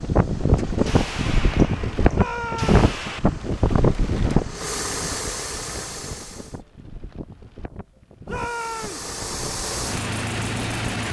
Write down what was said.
(no speech)